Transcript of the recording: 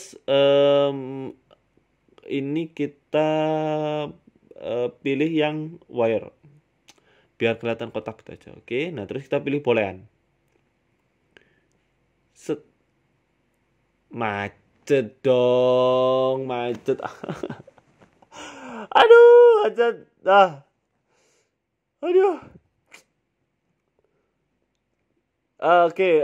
ini kita pilih yang wire biar kelihatan kotak gitu aja. Oke, nah terus kita pilih polean. Set. Macet dong, macet. Aduh, macet. Aduh. Oke.